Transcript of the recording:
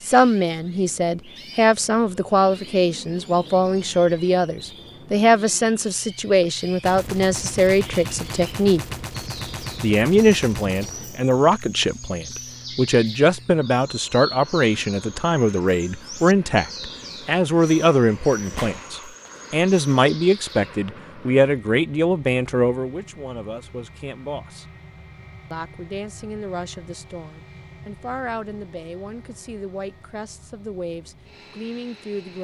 Some men, he said, have some of the qualifications while falling short of the others. They have a sense of situation without the necessary tricks of technique. The ammunition plant and the rocket ship plant, which had just been about to start operation at the time of the raid, were intact, as were the other important plants. And as might be expected, we had a great deal of banter over which one of us was camp boss. Were dancing in the rush of the storm, and far out in the bay one could see the white crests of the waves gleaming through the